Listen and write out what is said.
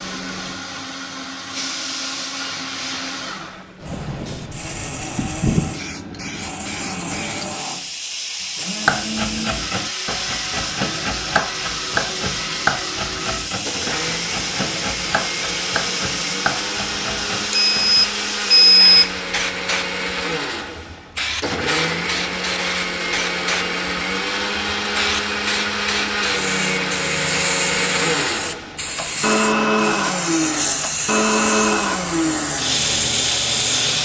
(no speech)